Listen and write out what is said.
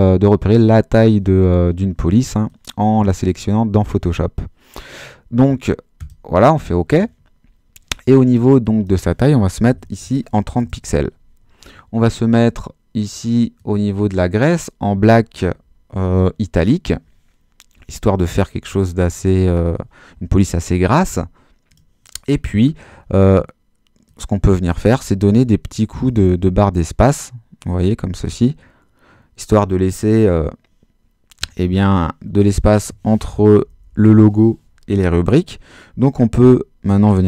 de repérer la taille d'une police hein, en la sélectionnant dans Photoshop. Donc voilà, on fait OK. Et au niveau donc de sa taille, on va se mettre ici en 30 pixels. On va se mettre ici au niveau de la graisse en black italique, histoire de faire quelque chose d'assez, une police assez grasse. Et puis, ce qu'on peut venir faire, c'est donner des petits coups de barre d'espace, vous voyez, comme ceci, histoire de laisser eh bien, de l'espace entre le logo et les rubriques. Donc on peut maintenant venir